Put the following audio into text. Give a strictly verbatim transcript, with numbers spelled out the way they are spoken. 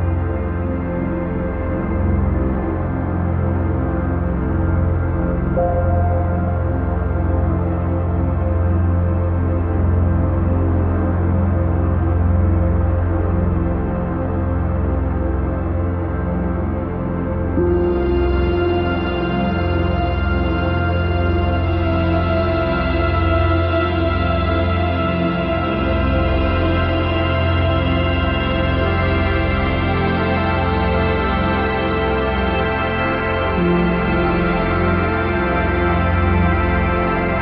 (no speech)